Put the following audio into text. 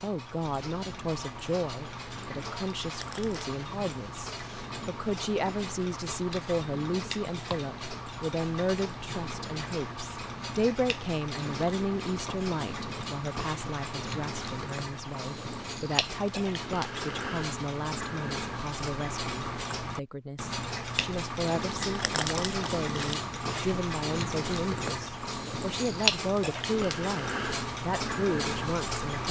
Oh God, not a course of joy, but of conscious cruelty and hardness. For could she ever cease to see before her Lucy and Philip, with their murdered trust and hopes? Daybreak came, and the reddening eastern light, while her past life was grasping her in this way, with that tightening clutch which comes in the last moments of possible rescue, sacredness, she must forever sink and wander vaguely, driven by uncertain impulse. For she had let go the clue of life, that clue which once in the